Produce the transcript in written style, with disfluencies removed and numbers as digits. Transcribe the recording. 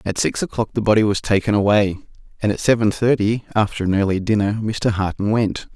At 6 o'clock the body was taken away, and at 7:30, after an early dinner, Mr. Harton went.